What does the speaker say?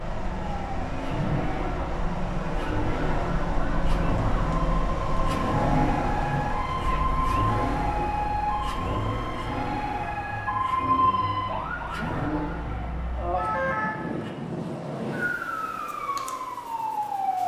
(no speech)